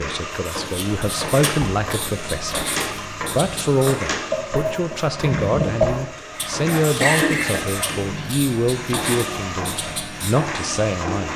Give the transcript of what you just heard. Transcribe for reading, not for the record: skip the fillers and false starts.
said Carrasco, you have spoken like a professor. But for all that, put your trust in God and in Senor Don Quixote, for he will give you a kingdom, not to say a mine.